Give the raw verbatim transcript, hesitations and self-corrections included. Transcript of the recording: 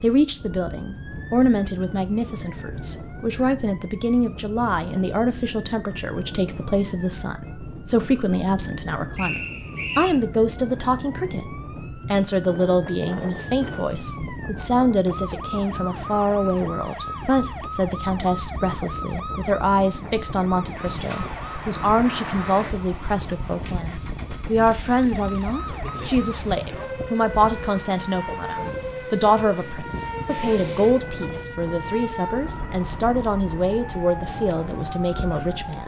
They reached the building, ornamented with magnificent fruits, which ripen at the beginning of July in the artificial temperature which takes the place of the sun, so frequently absent in our climate. "I am the ghost of the talking cricket," answered the little being in a faint voice that sounded as if it came from a far-away world. "But," said the Countess breathlessly, with her eyes fixed on Monte Cristo, whose arm she convulsively pressed with both hands, "we are friends, are we not?" "She is a slave, whom I bought at Constantinople, madame, the daughter of a prince, who paid a gold piece for the three suppers and started on his way toward the field that was to make him a rich man.